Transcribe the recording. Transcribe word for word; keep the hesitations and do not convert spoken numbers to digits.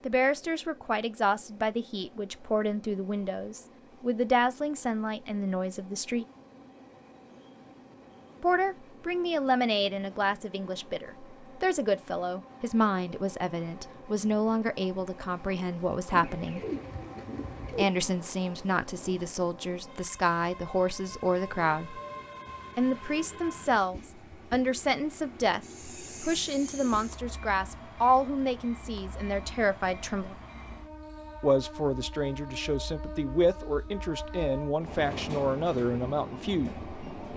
The barristers were quite exhausted by the heat which poured in through the windows, with the dazzling sunlight and the noise of the street. "Porter, bring me a lemonade and a glass of English bitter, there's a good fellow." His mind, it was evident, was no longer able to comprehend what was happening. Anderson seemed not to see the soldiers, the sky, the horses, or the crowd. And the priests themselves, under sentence of death, push into the monster's grasp all whom they can seize in their terrified trembling. Was for the stranger to show sympathy with or interest in one faction or another in a mountain feud.